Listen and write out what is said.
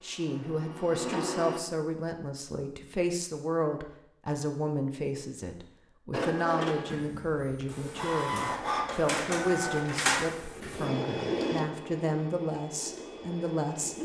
She who had forced herself so relentlessly to face the world as a woman faces it, with the knowledge and the courage of maturity, felt her wisdom slip from her, and after them the less, and the less,